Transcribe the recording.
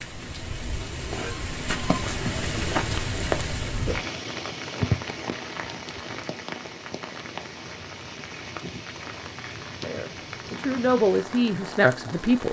There. True noble is he who snacks of the people.